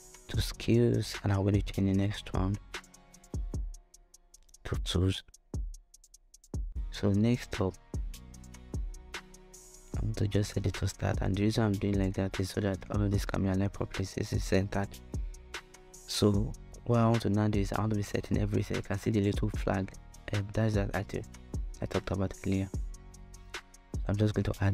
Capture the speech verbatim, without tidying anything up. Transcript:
to skills, and I will do it in the next round to tools. So next up, I'm going to just set it to start, and the reason I'm doing like that is so that all of this can be aligned properly since it's centered. So what I want to now do is I want to be setting everything. You can see the little flag, and that's that I, I talked about earlier. I'm just going to add